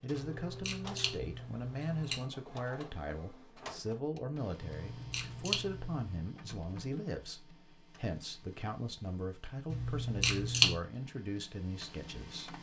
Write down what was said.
It is the custom in this state, when a man has once acquired a title, civil or military, to force it upon him as long as he lives. Hence the countless number of titled personages who are introduced in these sketches.